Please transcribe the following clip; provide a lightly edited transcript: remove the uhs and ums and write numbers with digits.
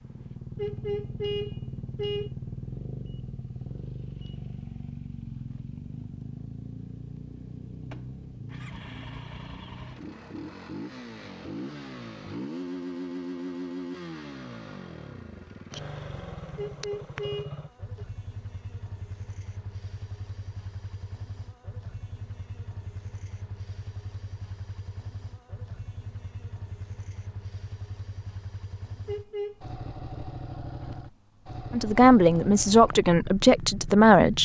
To the gambling that Mrs. Octagon objected to the marriage.